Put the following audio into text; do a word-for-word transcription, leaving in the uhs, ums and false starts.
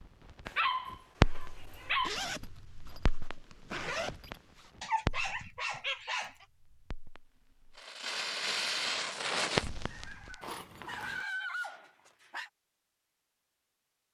(no speech)